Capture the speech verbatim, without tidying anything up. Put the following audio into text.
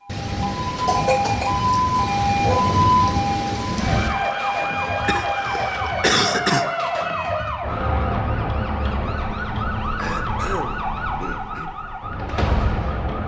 (no speech)